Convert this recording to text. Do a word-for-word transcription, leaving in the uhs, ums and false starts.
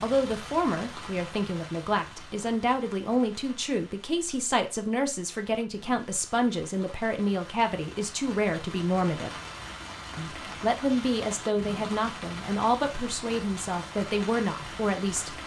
Although the former, we are thinking of neglect, is undoubtedly only too true, the case he cites of nurses forgetting to count the sponges in the peritoneal cavity is too rare to be normative. Let them be as though they had not been, and all but persuade himself that they were not, or at least